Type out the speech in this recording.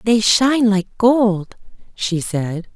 "They shine like gold," she said.